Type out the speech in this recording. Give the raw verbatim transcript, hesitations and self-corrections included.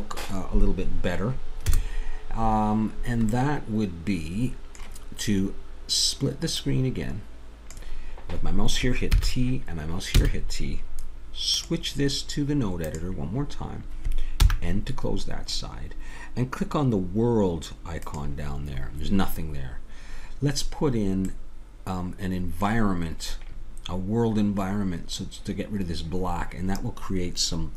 uh, a little bit better. Um, and that would be to split the screen again. With my mouse here, hit T, and my mouse here, hit T. Switch this to the node editor one more time, and to close that side. And click on the world icon down there. There's nothing there. Let's put in um, an environment, a world environment, so to get rid of this black, and that will create some